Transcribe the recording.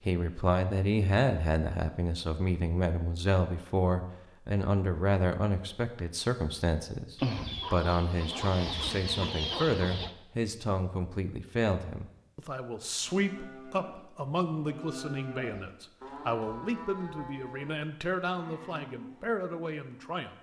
He replied that he had had the happiness of meeting Mademoiselle before, and under rather unexpected circumstances. But on his trying to say something further, his tongue completely failed him. I will sweep up among the glistening bayonets. I will leap into the arena and tear down the flag and bear it away in triumph.